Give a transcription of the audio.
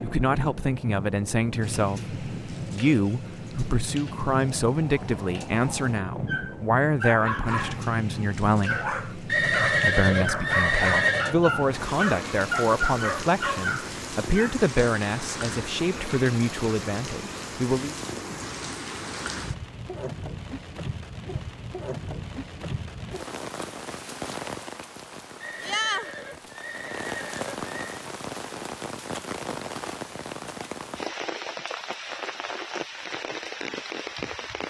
You could not help thinking of it and saying to yourself, you, who pursue crime so vindictively, answer now. Why are there unpunished crimes in your dwelling? The Baroness became pale. Villefort's conduct, therefore, upon reflection, appeared to the Baroness as if shaped for their mutual advantage. We will leave.